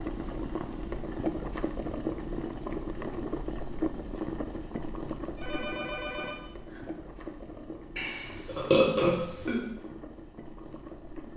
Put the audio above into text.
(no speech)